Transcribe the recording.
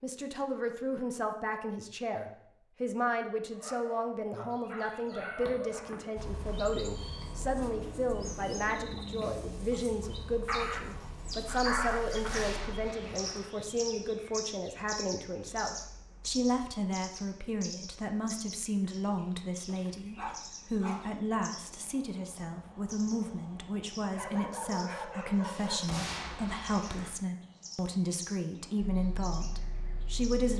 Mr. Tulliver threw himself back in his chair. His mind, which had so long been the home of nothing but bitter discontent and foreboding, suddenly filled by the magic of joy with visions of good fortune, but some subtle influence prevented him from foreseeing the good fortune as happening to himself. She left her there for a period that must have seemed long to this lady, who at last seated herself with a movement which was in itself a confession of helplessness, not indiscreet even in thought. She would as